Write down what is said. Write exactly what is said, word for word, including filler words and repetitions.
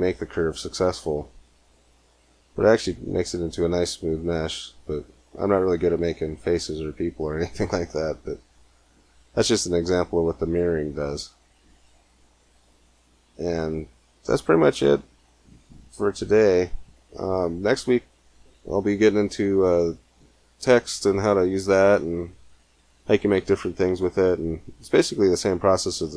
make the curve successful. But it actually makes it into a nice smooth mesh. But I'm not really good at making faces or people or anything like that. But that's just an example of what the mirroring does. And that's pretty much it for today. Um, next week I'll be getting into uh, text and how to use that and how you can make different things with it. And it's basically the same process as